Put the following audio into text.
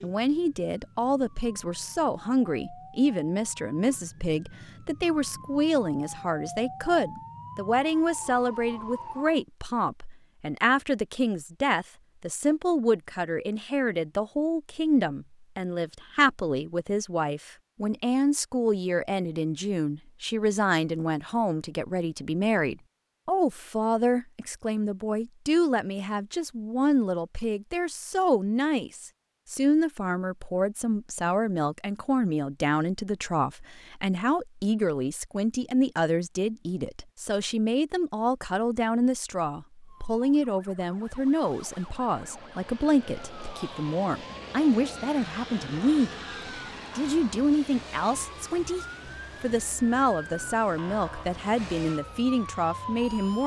When he did, all the pigs were so hungry, even Mr. and Mrs. Pig, that they were squealing as hard as they could. The wedding was celebrated with great pomp, and after the king's death, the simple woodcutter inherited the whole kingdom and lived happily with his wife. When Anne's school year ended in June, she resigned and went home to get ready to be married. "Oh, Father," exclaimed the boy, "do let me have just one little pig. They're so nice." Soon the farmer poured some sour milk and cornmeal down into the trough, and how eagerly Squinty and the others did eat it. So she made them all cuddle down in the straw, pulling it over them with her nose and paws like a blanket to keep them warm. "I wish that had happened to me." "Did you do anything else, Squinty?" For the smell of the sour milk that had been in the feeding trough made him more